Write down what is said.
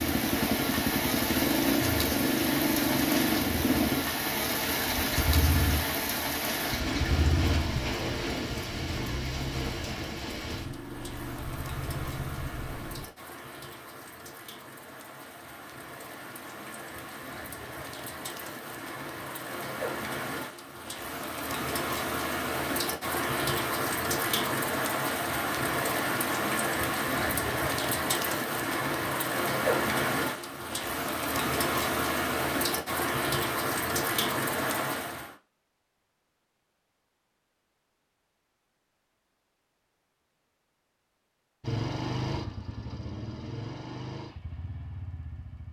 (no speech)